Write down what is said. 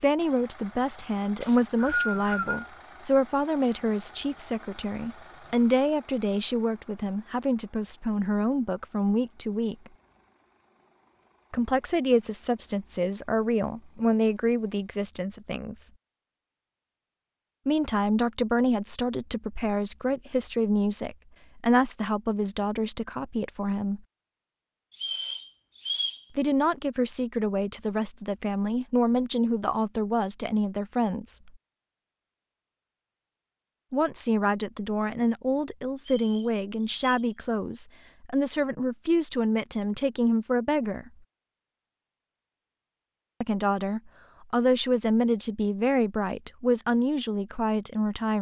Fanny wrote the best hand and was the most reliable, so her father made her his chief secretary, and day after day she worked with him, having to postpone her own book from week to week. Complex ideas of substances are real when they agree with the existence of things. Meantime, Dr. Burney had started to prepare his great history of music, and asked the help of his daughters to copy it for him. They did not give her secret away to the rest of the family, nor mention who the author was to any of their friends. Once he arrived at the door in an old, ill-fitting wig and shabby clothes, and the servant refused to admit him, taking him for a beggar. The second daughter, although she was admitted to be very bright, was unusually quiet and retiring.